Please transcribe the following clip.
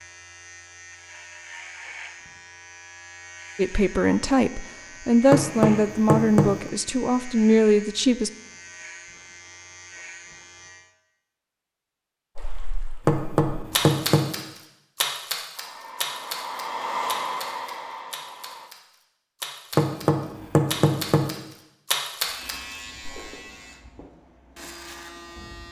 paper and type, and thus learned that the modern book is too often merely the cheapest.